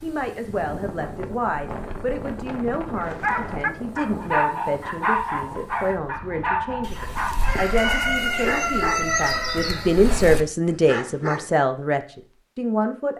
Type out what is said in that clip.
He might as well have left it wide, but it would do no harm to pretend he didn't know the bedchamber keys at Troyon's were interchangeable. Identity the same keys, in fact, would have been in service in the days of Marcel the Wretched. Putting one foot